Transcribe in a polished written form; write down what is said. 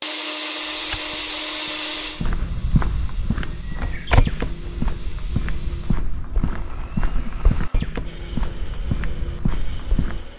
(no speech)